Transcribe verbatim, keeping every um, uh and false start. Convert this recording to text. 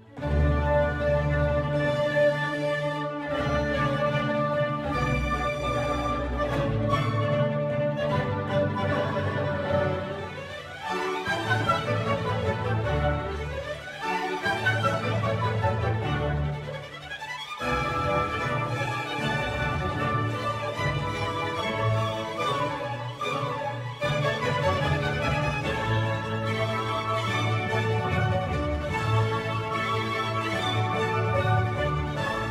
(no speech)